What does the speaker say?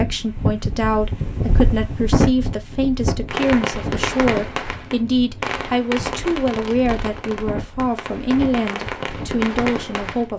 direction pointed out, I could not perceive the faintest appearance of the shore. Indeed, I was too well aware that we were far from any land to indulge in a hope